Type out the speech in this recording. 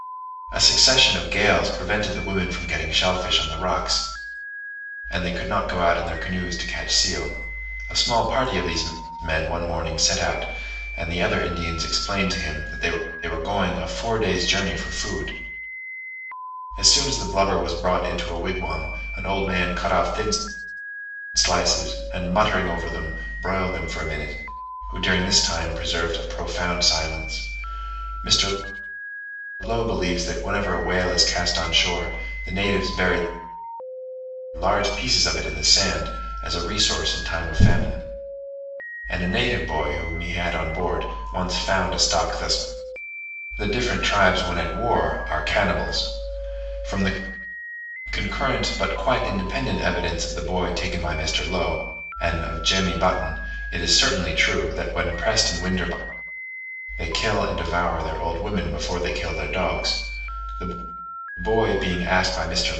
A succession of gales prevented the women from getting shellfish on the rocks, and they could not go out in their canoes to catch seal. A small party of these men one morning set out, and the other Indians explained to him that they were going a 4 days' journey for food. As soon as the blubber was brought into a wigwam, an old man cut off thin slices, and muttering over them, broiled them for a minute, who during this time preserved a profound silence. Mr. Lowe believes that whenever a whale is cast on shore, the natives bury large pieces of it in the sand as a resource in time of famine. And a native boy whom he had on board once found a stock thus. The different tribes when at war are cannibals. From the concurrent but quite independent evidence of the boy taken by Mr. Lowe and of Jemmy Button, it is certainly true that when pressed in Winterbourne, they kill and devour their old women before they kill their dogs. The boy being asked by Mr.